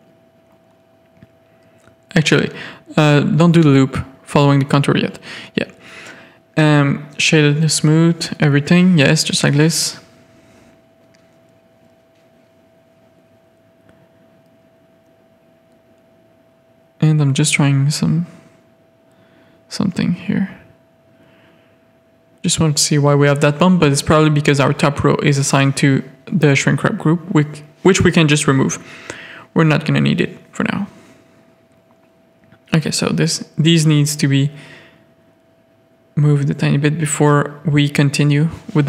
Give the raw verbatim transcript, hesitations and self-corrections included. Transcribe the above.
Actually, uh, don't do the loop following the contour yet. Yeah. Um, shaded smooth, everything. Yes, just like this. And I'm just trying some something here. Just want to see why we have that bump, but it's probably because our top row is assigned to the shrink wrap group, which, which we can just remove. We're not gonna need it for now. Okay, so this these needs to be moved a tiny bit before we continue with